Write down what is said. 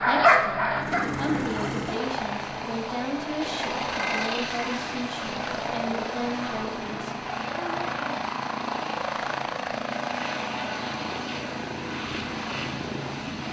Next month, the company occupations go down to a ship to bury Betty's future and return trophies.